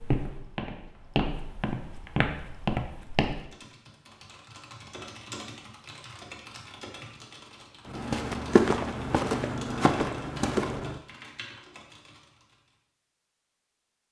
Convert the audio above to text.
(no speech)